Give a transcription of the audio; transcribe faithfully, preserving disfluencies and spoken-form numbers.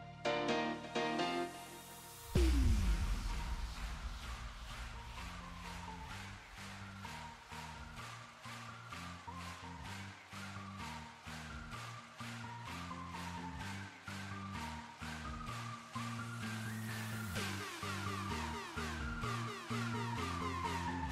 (no speech)